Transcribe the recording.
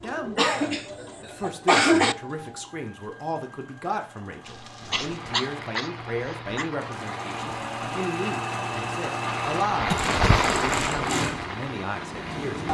down there. At first this and the terrific screams were all that could be got from Rachel. By any tears, by any prayers, by any representation, any need, that's it. Alive! Many eyes had tears.